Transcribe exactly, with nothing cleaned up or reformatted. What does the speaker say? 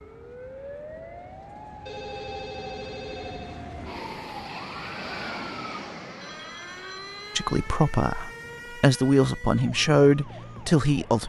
Proper, as the wheels upon him showed, till he ultimately